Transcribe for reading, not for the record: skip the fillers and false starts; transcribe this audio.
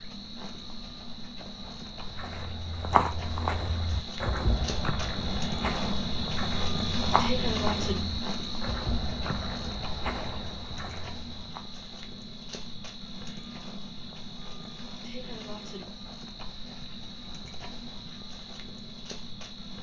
I want to. I want to.